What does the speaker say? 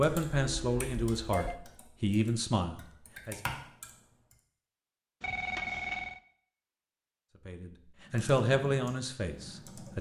weapon passed slowly into his heart. He even smiled as he anticipated and fell heavily on his face.